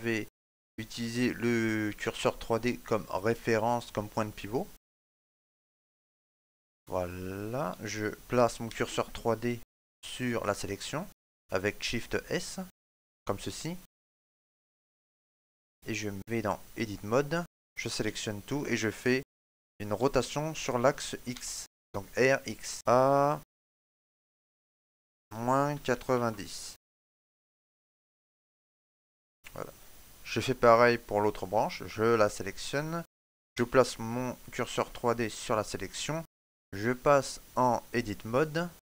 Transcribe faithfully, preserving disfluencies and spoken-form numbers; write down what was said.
vais utiliser le curseur trois D comme référence, comme point de pivot. Voilà, je place mon curseur trois D sur la sélection avec Shift S, comme ceci. Et je vais dans Edit Mode, je sélectionne tout et je fais une rotation sur l'axe X. Donc R X à moins quatre-vingt-dix. Voilà. Je fais pareil pour l'autre branche, je la sélectionne, je place mon curseur trois D sur la sélection, je passe en Edit Mode,